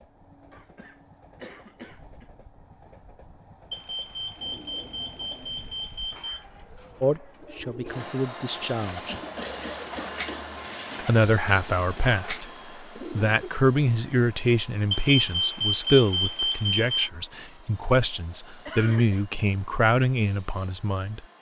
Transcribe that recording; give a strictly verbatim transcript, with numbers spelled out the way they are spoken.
Or shall be considered discharged. Another half hour passed. That, curbing his irritation and impatience, was filled with conjectures and questions that anew came crowding in upon his mind.